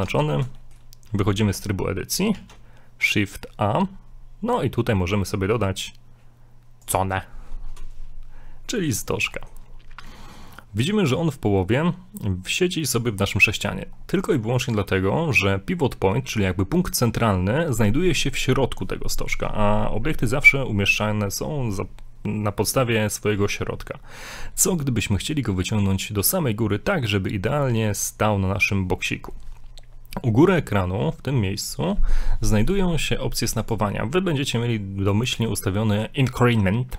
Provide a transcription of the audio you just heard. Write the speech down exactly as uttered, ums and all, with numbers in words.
zaznaczony. Wychodzimy z trybu edycji. Shift A. No i tutaj możemy sobie dodać conę, czyli stożka. Widzimy, że on w połowie siedzi sobie w naszym sześcianie. Tylko i wyłącznie dlatego, że pivot point, czyli jakby punkt centralny, znajduje się w środku tego stożka, a obiekty zawsze umieszczane są za, na podstawie swojego środka. Co gdybyśmy chcieli go wyciągnąć do samej góry, tak żeby idealnie stał na naszym boksiku? U góry ekranu, w tym miejscu, znajdują się opcje snapowania. Wy będziecie mieli domyślnie ustawiony increment,